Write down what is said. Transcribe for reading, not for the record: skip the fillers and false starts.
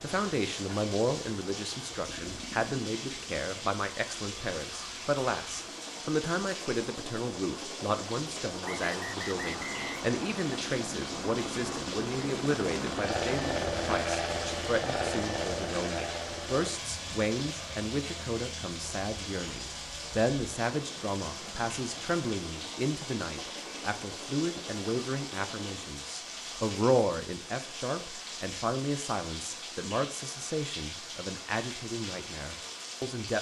The foundation of my moral and religious instruction had been laid with care by my excellent parents, but alas, from the time I quitted the paternal roof, not one stone was added to the building, and even the traces of what existed were nearly obliterated by the failure of Christ which threatened soon to overwhelm me. Bursts, wanes, and with the coda comes sad yearning. Then the savage drama passes tremblingly into the night, after fluid and wavering affirmations, a roar in F sharp, and finally a silence that marks the cessation of an agitating nightmare. In depth